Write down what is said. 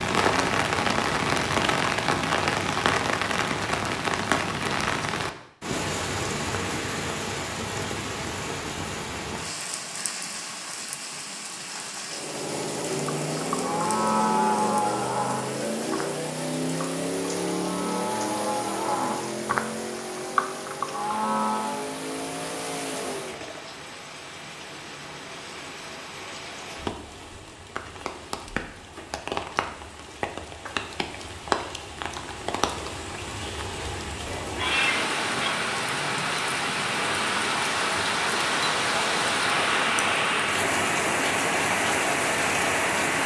(no speech)